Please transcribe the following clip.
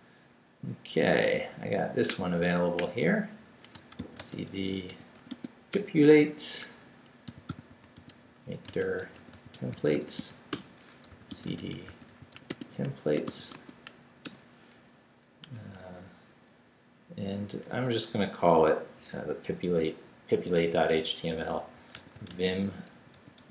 Okay, I got this one available here. CD manipulate maker templates, CD templates, and I'm just going to call it the pipulate.html vim